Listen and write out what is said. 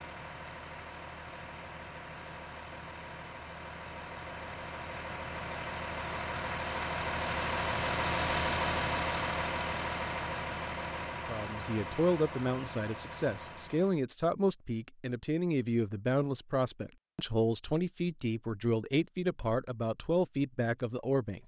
He had toiled up the mountainside of success, scaling its topmost peak and obtaining a view of the boundless prospect. Holes 20 feet deep were drilled 8 feet apart, about 12 feet back of the ore bank.